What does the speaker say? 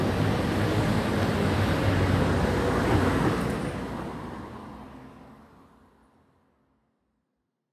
(no speech)